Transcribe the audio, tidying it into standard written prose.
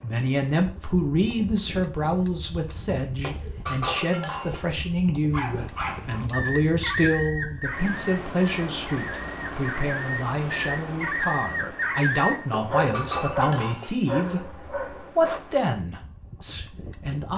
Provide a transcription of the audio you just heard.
Many a nymph who wreathes her brows with sedge, And sheds the freshening dew, And lovelier still, the pensive pleasures sweet, Prepare thy shadowy car. I doubt not whiles but thou may thieve. What then?